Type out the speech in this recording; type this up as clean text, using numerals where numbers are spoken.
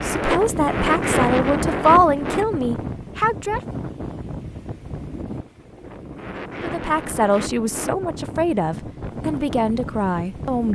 Suppose that pack saddle were to fall and kill me. How dreadful! For the pack saddle she was so much afraid of, and began to cry. Oh,